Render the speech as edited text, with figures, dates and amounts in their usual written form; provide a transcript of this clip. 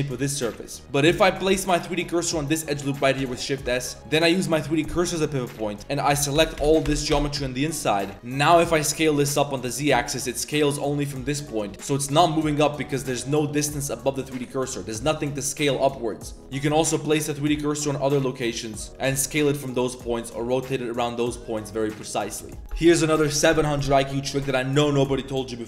of this surface. But if I place my 3D cursor on this edge loop right here with Shift S, then I use my 3D cursor as a pivot point, and I select all this geometry on the inside. Now if I scale this up on the Z-axis, it scales only from this point, so it's not moving up because there's no distance above the 3D cursor. There's nothing to scale upwards. You can also place the 3D cursor on other locations and scale it from those points or rotate it around those points very precisely. Here's another 700 IQ trick that I know nobody told you before.